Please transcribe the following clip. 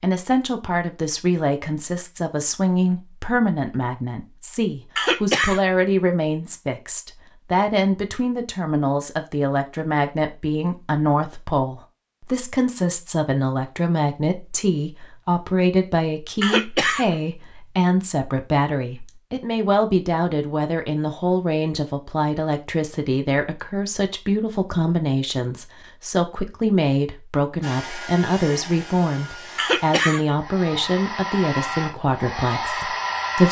An essential part of this relay consists of a swinging permanent magnet, C, whose polarity remains fixed, that end between the terminals of the electromagnet being a north pole. This consists of an electromagnet, T, operated by a key, K, and separate battery. It may well be doubted whether in the whole range of applied electricity there occur such beautiful combinations, so quickly made, broken up, and others reformed, as in the operation of the Edison quadruplex.